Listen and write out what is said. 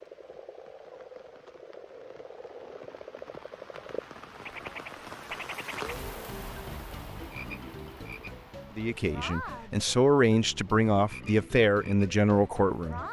The occasion, and so arranged to bring off the affair in the general courtroom.